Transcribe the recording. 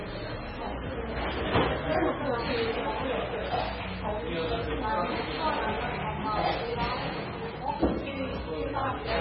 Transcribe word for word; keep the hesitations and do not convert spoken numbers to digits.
(no speech)